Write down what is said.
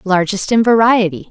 largest in variety.